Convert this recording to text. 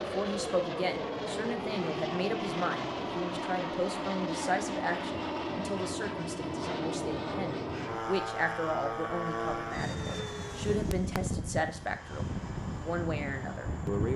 Before he spoke again, Sir Nathaniel had made up his mind that he was trying to postpone decisive action until the circumstances on which they depended, which, after all, were only problematical, should have been tested satisfactorily, one way or another.